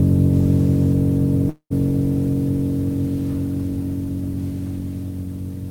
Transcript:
(no speech)